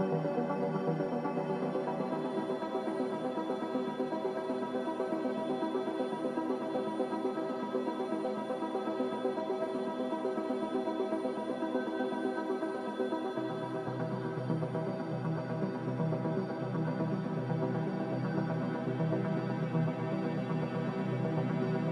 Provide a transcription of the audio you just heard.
(no speech)